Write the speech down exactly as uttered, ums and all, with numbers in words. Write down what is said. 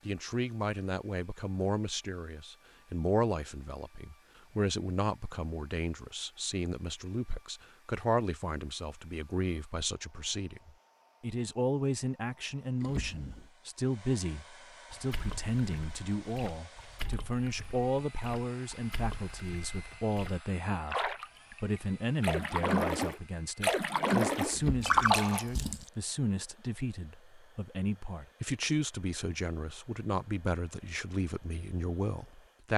The intrigue might in that way become more mysterious and more life-enveloping, whereas it would not become more dangerous, seeing that Mister Lupex could hardly find himself to be aggrieved by such a proceeding. It is always in action and motion, still busy, still pretending to do all, to furnish all the powers and faculties with all that they have. But if an enemy dare rise up against it, it is the soonest endangered, the soonest defeated of any part. If you choose to be so generous, would it not be better that you should leave it me in your will?